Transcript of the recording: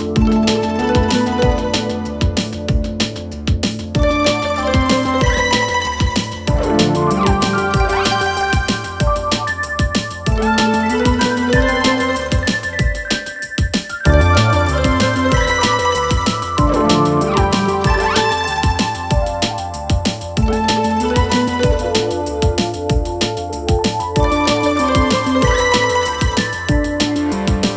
(no speech)